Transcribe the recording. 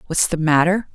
What's the matter?